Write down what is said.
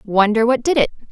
Wonder what did it?